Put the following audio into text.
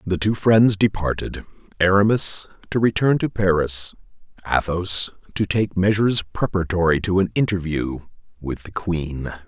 The two friends departed, Aramis to return to Paris, Athos to take measures preparatory to an interview with the Queen.